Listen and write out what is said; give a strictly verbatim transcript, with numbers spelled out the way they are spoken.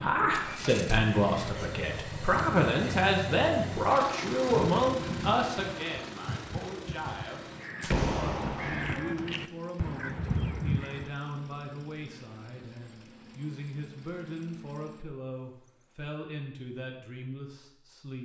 Ah, Philip and Gloucesterforget, Providence has then brought you among us again, my poor child. Confused for a moment, he lay down by the wayside, and, using his burden for a pillow, fell into that dreamless sleep.